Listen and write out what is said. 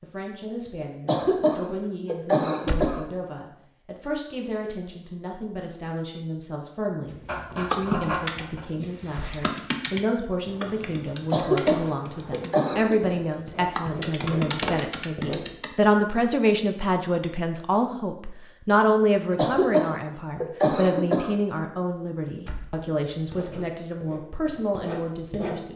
The French and the Spaniards, D'Aubigny and Gonzago and Cordova, at first gave their attention to nothing but establishing themselves firmly, each in the interests of the king his master, in those portions of the kingdom which were to belong to them. "Everybody knows, excellent gentlemen of the Senate," said he, "that on the preservation of Padua depends all hope, not only of recovering our empire, but of maintaining our own liberty." Calculations was connected a more personal and more disinterested